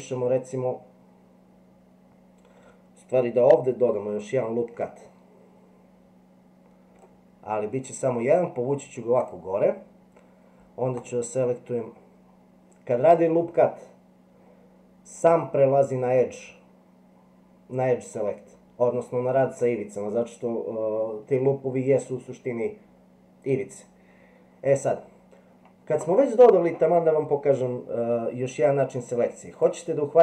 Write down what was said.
Možemo recimo stvari da ovde dodamo još jedan loop cut. Ali bit će samo jedan, povući ću ga ovako gore. Onda ću da selektujem. Kad radim loop cut, sam prelazi na edge select, odnosno na rad sa ivicama, zato što ti loopovi jesu u suštini ivice. E sad, kad smo već dodali, taman da vam pokažem još jedan način selekcije. Hoćete da uhvatite